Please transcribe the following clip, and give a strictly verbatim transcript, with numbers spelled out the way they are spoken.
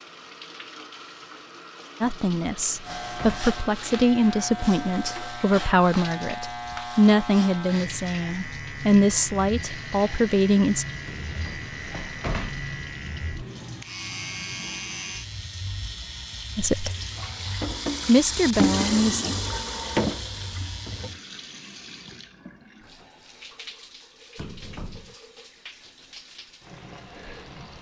Nothingness of perplexity and disappointment overpowered Margaret. Nothing had been the same, and this slight, all-pervading inst- That's it. Mister Bell was...